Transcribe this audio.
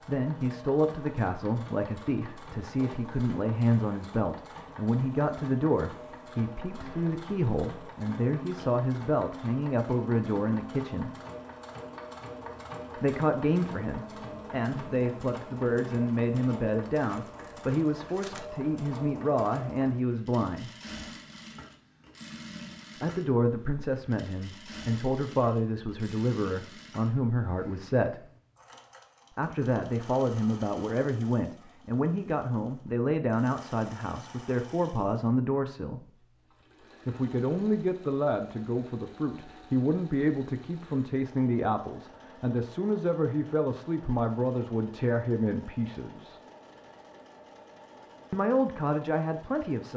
Then he stole up to the castle, like a thief, to see if he couldn't lay hands on his belt, and when he got to the door, he peeped through the keyhole, and there he saw his belt hanging up over a door in the kitchen. They caught game for him, and they plucked the birds and made him a bed of down, but he was forced to eat his meat raw, and he was blind. At the door the princess met him, and told her father this was her deliverer, on whom her heart was set. After that they followed him about wherever he went, and when he got home they lay down outside the house with their forepaws on the door-sill. "If we could only get the lad to go for the fruit, he wouldn't be able to keep from tasting the apples, and as soon as ever he fell asleep my brothers would tear him in pieces." "In my old cottage I had plenty of